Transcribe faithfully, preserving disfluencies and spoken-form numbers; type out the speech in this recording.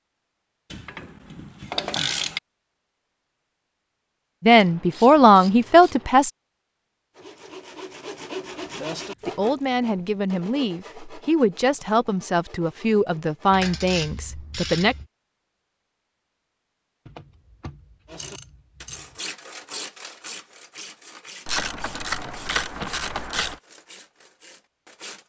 Then, before long, he fell to pest. The old man had given him leave. He would just help himself to a few of the fine things, but the next